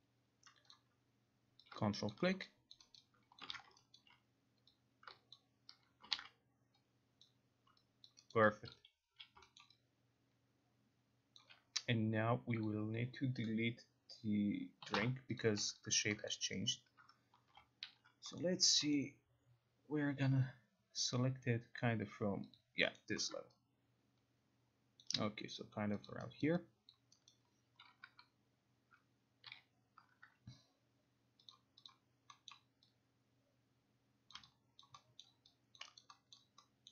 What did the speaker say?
Control click. Perfect. And now we will need to delete the drink because the shape has changed. So let's see, we're gonna select it kind of from, yeah, this level. Okay, so kind of around here.